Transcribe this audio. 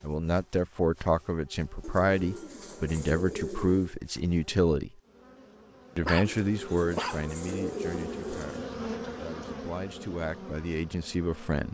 I will not therefore talk of its impropriety, but endeavor to prove its inutility. I would have answered these words by an immediate journey to Paris, but I was obliged to act by the agency of a friend,